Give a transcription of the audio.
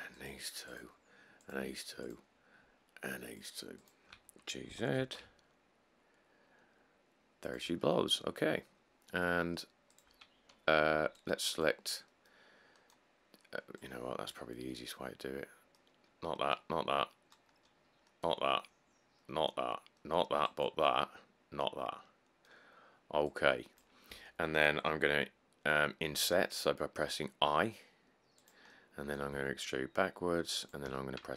and these two, and these two, and these two. GZ. There she blows. Okay, and let's select. You know what? That's probably the easiest way to do it. Not that. Not that. Not that. Not that. Not that. But that. Not that. Okay, and then I'm going to inset. So by pressing I, and then I'm going to extrude backwards, and then I'm going to press